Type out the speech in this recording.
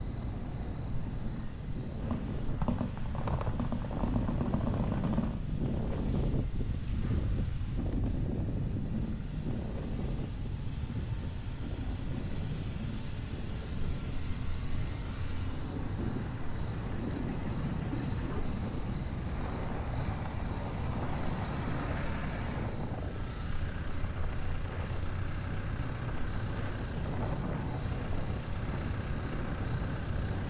(no speech)